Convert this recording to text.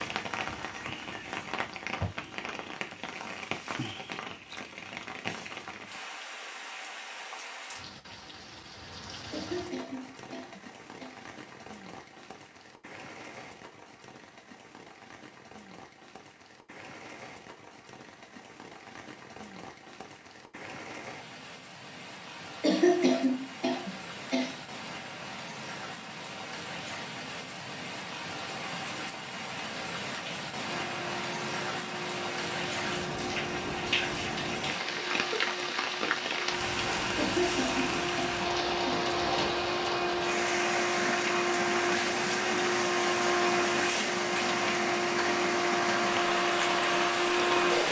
(no speech)